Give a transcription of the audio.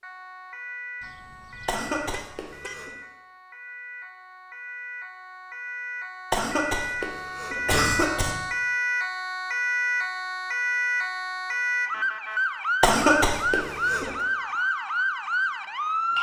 (no speech)